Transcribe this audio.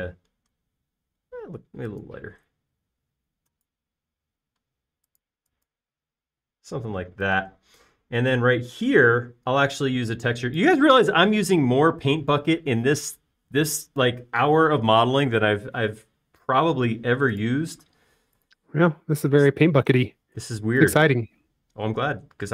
look maybe a little lighter. Something like that. And then right here, I'll actually use a texture. You guys realize I'm using more Paint Bucket in this like hour of modeling that I've probably ever used. Yeah, this is very Paint Buckety. This is weird. It's exciting. Oh, I'm glad because